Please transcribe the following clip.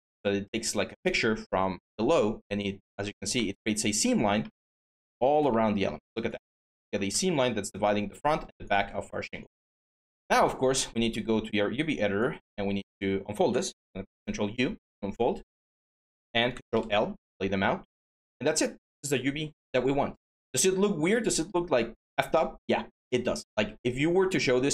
but it takes like a picture from below, and it, as you can see, it creates a seam line all around the element. Look at that. We have a seam line that's dividing the front and the back of our shingle. Now, of course, we need to go to your UV editor, and we need to unfold this. Control U, unfold, and Control L, lay them out. And that's it. This is the UV that we want. Does it look weird? Does it look like effed up? Yeah, it does. Like, if you were to show this